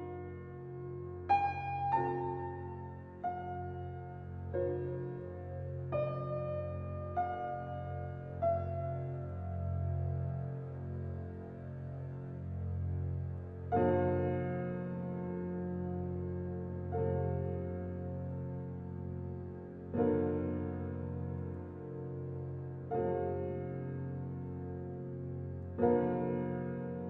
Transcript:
(no speech)